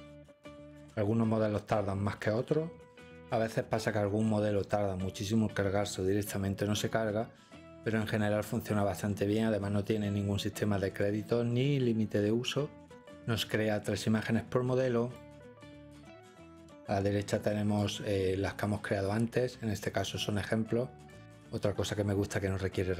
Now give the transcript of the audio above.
Algunos modelos tardan más que otros. A veces pasa que algún modelo tarda muchísimo en cargarse o directamente no se carga, pero en general funciona bastante bien. Además no tiene ningún sistema de crédito ni límite de uso. Nos crea 3 imágenes por modelo. A la derecha tenemos las que hemos creado antes, en este caso son ejemplos. Otra cosa que me gusta que no requiere